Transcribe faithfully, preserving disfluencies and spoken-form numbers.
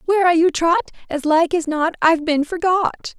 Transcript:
Where are you, Trot? As like as not, I've been forgot.